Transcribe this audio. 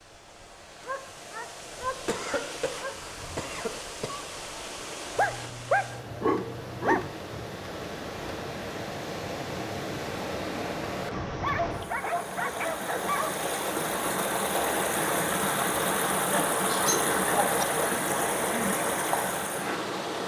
(no speech)